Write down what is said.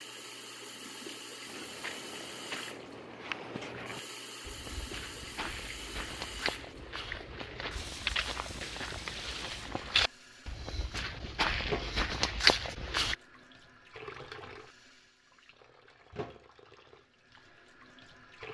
(no speech)